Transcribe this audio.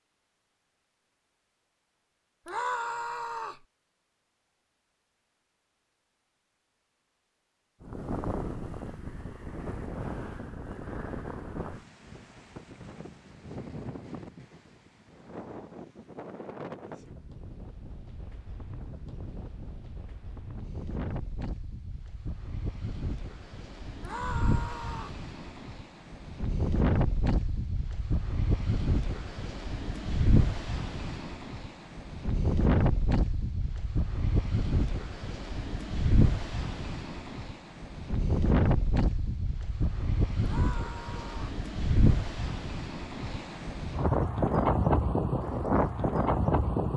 (no speech)